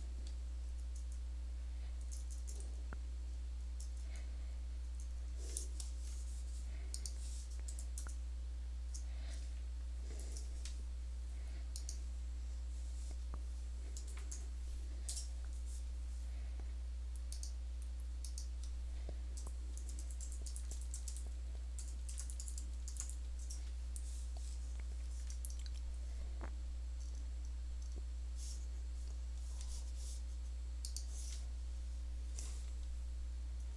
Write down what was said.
(no speech)